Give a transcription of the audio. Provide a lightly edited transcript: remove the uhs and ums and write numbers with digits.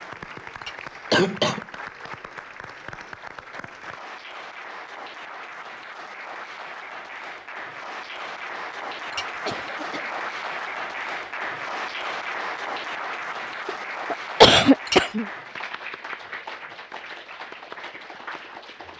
(no speech)